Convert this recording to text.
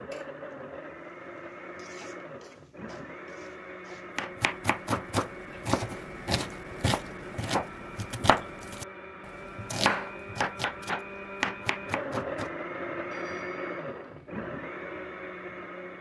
(no speech)